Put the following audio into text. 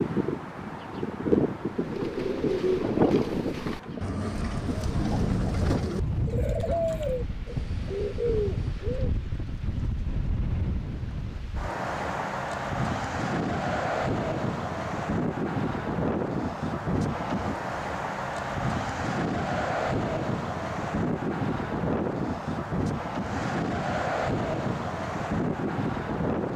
(no speech)